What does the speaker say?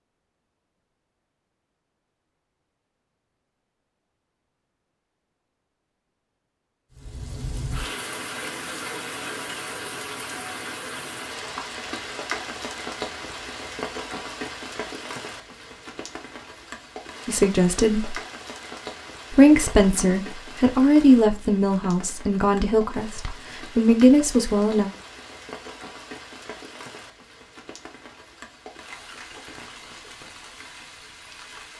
he suggested. Rank Spencer had already left the mill house and gone to Hillcrest, when McGinnis was well enough.